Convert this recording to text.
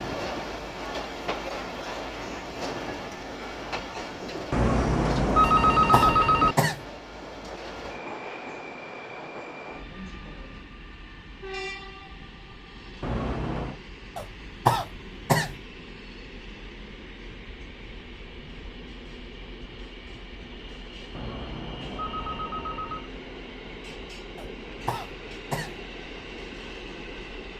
(no speech)